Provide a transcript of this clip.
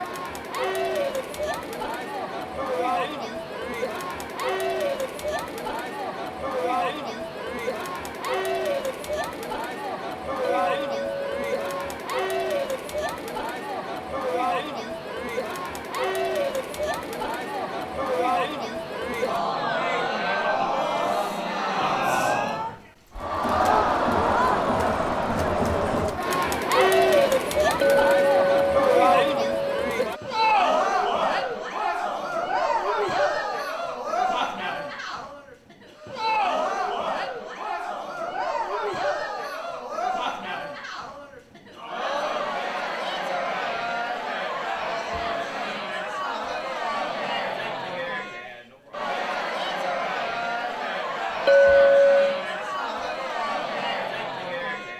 (no speech)